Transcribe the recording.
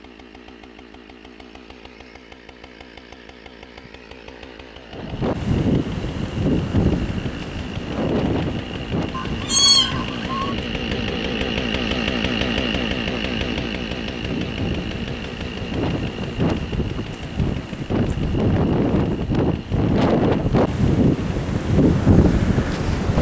(no speech)